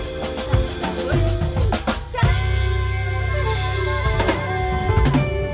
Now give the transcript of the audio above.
(no speech)